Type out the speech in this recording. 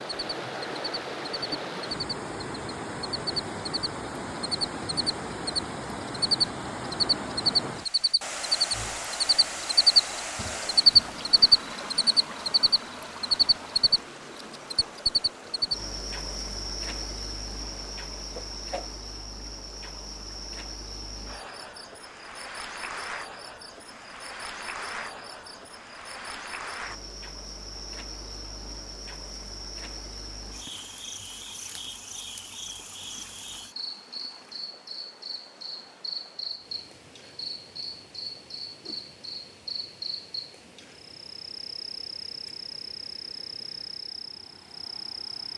(no speech)